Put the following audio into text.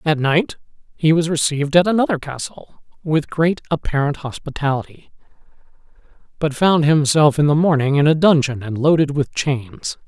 At night, he was received at another castle with great apparent hospitality, but found himself in the morning in a dungeon and loaded with chains.